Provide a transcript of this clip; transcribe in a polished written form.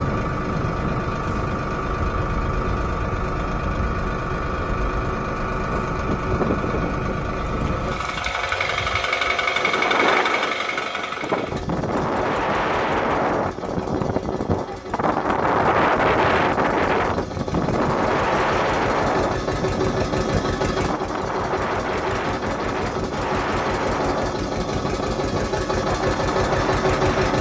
(no speech)